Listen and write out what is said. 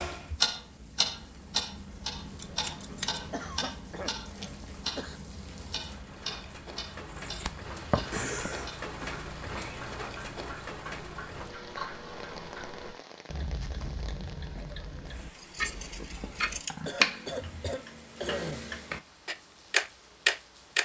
(no speech)